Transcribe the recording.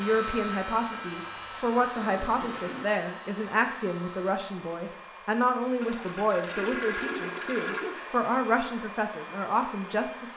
European hypotheses, for what's a hypothesis there is an axiom with the Russian boy, and not only with the boys, but with their teachers too, for our Russian professors are often just the